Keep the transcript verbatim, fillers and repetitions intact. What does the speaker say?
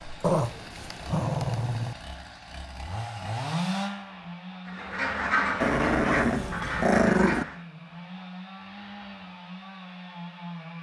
(no speech)